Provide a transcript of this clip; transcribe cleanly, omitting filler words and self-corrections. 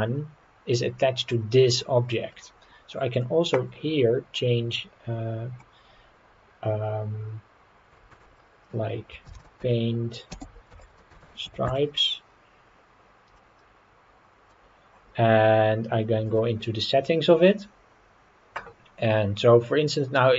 is attached to this object. So I can also here change like paint stripes, and I can go into the settings of it. And so for instance, now